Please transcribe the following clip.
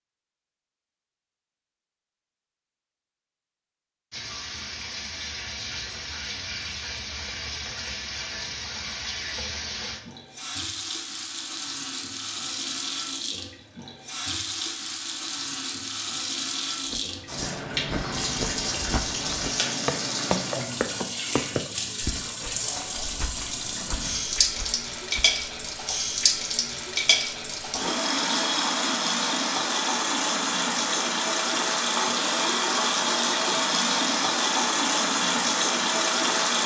(no speech)